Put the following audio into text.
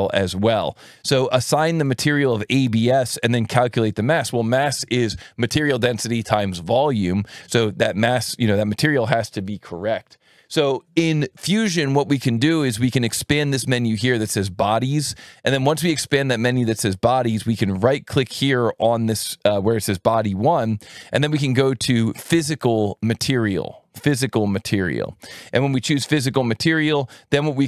as well. So assign the material of ABS and then calculate the mass. Well, mass is material density times volume. So that mass, that material has to be correct. So in Fusion, what we can do is we can expand this menu here that says bodies. And then once we expand that menu that says bodies, we can right click here on this where it says body 1. And then we can go to physical material. And when we choose physical material, then what we